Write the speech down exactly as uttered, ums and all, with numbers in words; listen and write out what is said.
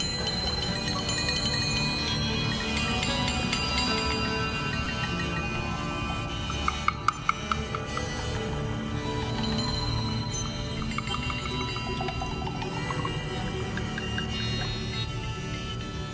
(no speech)